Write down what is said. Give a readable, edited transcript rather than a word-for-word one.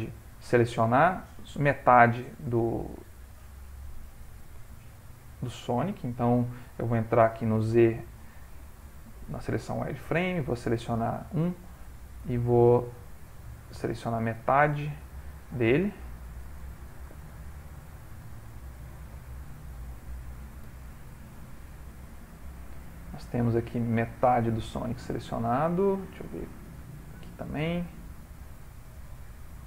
selecionar metade do Sonic. Então eu vou entrar aqui no Z, na seleção wireframe, vou selecionar e vou selecionar metade dele. Nós temos aqui metade do Sonic selecionado. Deixa eu ver aqui também.